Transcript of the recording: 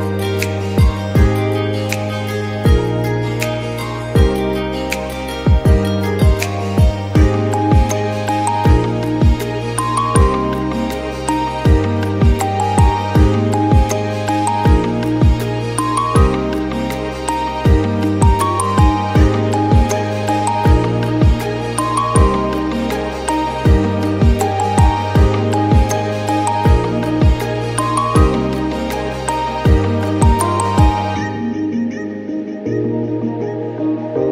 (no speech)